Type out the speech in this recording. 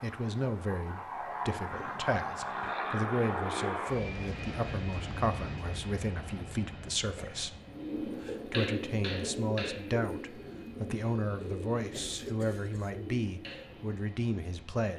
It was no very difficult task, for the grave was so full that the uppermost coffin was within a few feet of the surface. To entertain the smallest doubt that the owner of the voice, whoever he might be, would redeem his pledge,